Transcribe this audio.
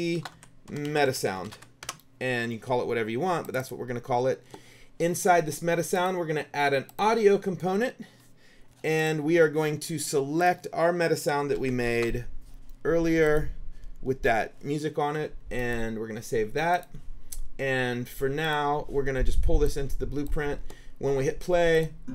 MetaSound. And you call it whatever you want, but that's what we're going to call it. Inside this MetaSound, we're going to add an audio component, and we are going to select our MetaSound that we made earlier with that music on it, and we're going to save that. And for now, we're going to just pull this into the blueprint. When we hit play,